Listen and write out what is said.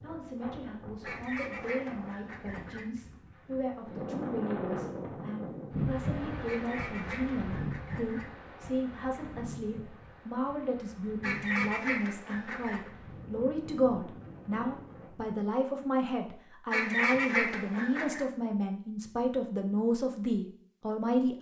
Now the cemetery had was haunted day and night by jinns who were of the true believers, and presently came out a genie who, seeing Hassan asleep, marveled at his beauty and loveliness and cried, "Glory to God! Now, by the life of my head, I will marry her to the meanest of my men in spite of the nose of thee, Almighty